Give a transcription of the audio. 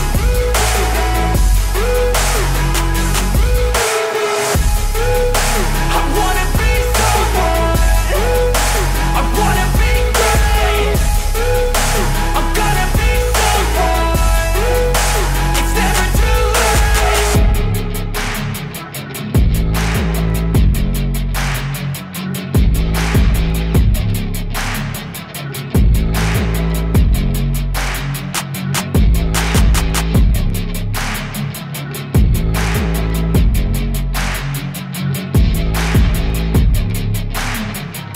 (no speech)